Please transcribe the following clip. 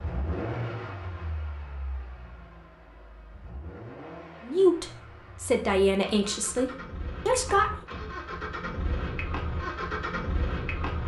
Mute, said Diana anxiously. Just got